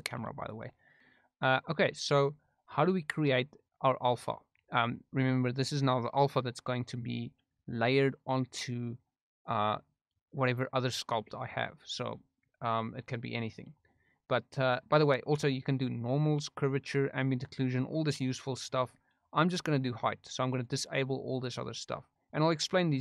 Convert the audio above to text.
camera, by the way. Okay, so how do we create our alpha? Remember, this is now the alpha that's going to be layered onto whatever other sculpt I have. So it can be anything. But by the way, also you can do normals, curvature, ambient occlusion, all this useful stuff. I'm just going to do height. So I'm going to disable all this other stuff. And I'll explain these